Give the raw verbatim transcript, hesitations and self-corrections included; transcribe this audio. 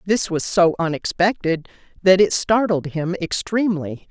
This was so unexpected that it startled him extremely.